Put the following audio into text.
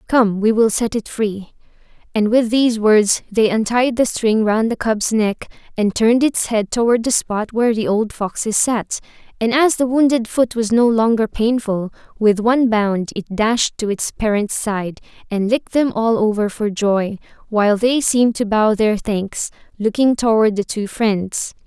Come, we will set it free." And with these words, they untied the string round the cub's neck and turned its head toward the spot where the old foxes sat. And as the wounded foot was no longer painful, with one bound it dashed to its parents' side and licked them all over for joy, while they seemed to bow their thanks, looking toward the two friends.